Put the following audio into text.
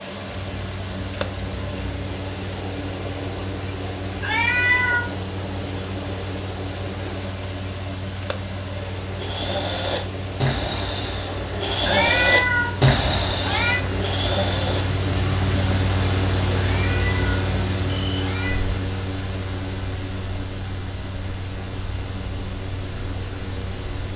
(no speech)